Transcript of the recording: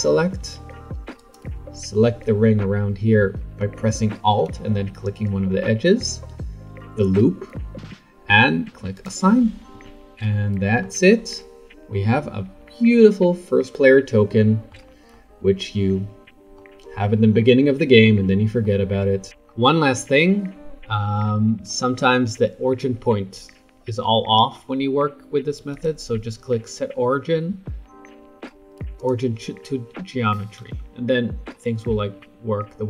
select the ring around here by pressing Alt and then clicking one of the edges, the loop, and click Assign. And that's it. We have a beautiful first player token, which you have in the beginning of the game and then you forget about it. One last thing, sometimes the origin point is all off when you work with this method, so just click Set Origin to Geometry, and then things will like work the way